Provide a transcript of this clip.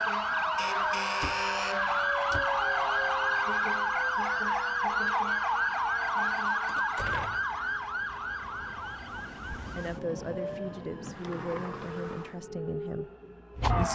And of those other fugitives who were waiting for him and trusting in him.